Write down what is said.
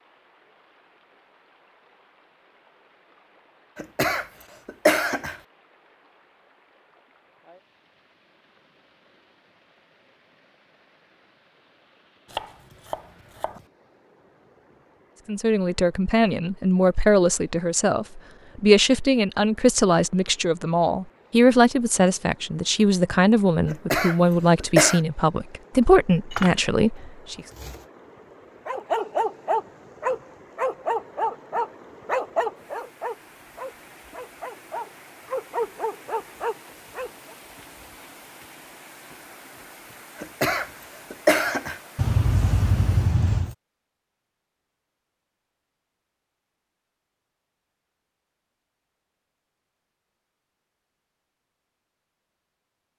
Disconcertingly to her companion, and more perilously to herself, be a shifting and uncrystallized mixture of them all. He reflected with satisfaction that she was the kind of woman with whom one would like to be seen in public. Important, naturally. She...